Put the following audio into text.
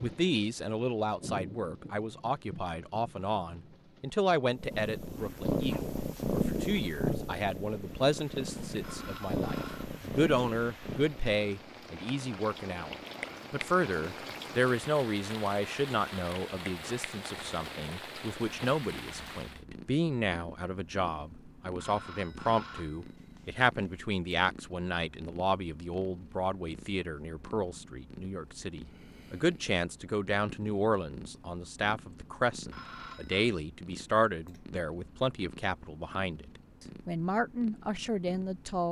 With these and a little outside work, I was occupied off and on until I went to edit the Brooklyn Eagle, where for 2 years I had one of the pleasantest sits of my life. Good owner, good pay, and easy work and hour. But further, there is no reason why I should not know of the existence of something with which nobody is acquainted. Being now out of a job, I was offered impromptu. It happened between the acts one night in the lobby of the old Broadway Theater near Pearl Street, New York City. A good chance to go down to New Orleans on the staff of the Crescent, a daily to be started there with plenty of capital behind it. When Martin ushered in the tall